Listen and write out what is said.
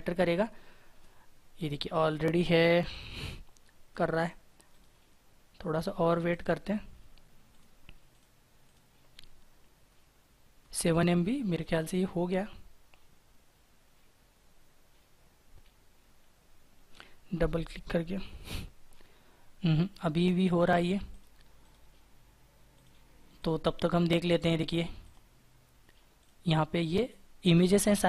करेगा। ये देखिए ऑलरेडी है, कर रहा है, थोड़ा सा और वेट करते हैं। 7 MB मेरे ख्याल से ये हो गया। डबल क्लिक करके अभी भी हो रहा है ये, तो तब तक हम देख लेते हैं। देखिए यहाँ पे ये इमेजेस हैं